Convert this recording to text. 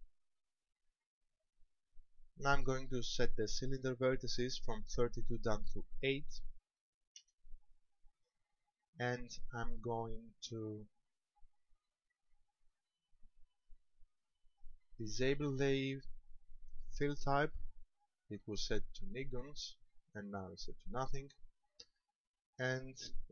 Now I'm going to set the cylinder vertices from 32 down to 8, and I'm going to disable the fill type. It was set to nigons and now it's set to nothing, and